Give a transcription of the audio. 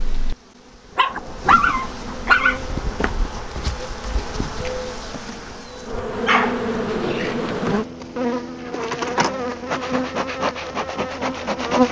(no speech)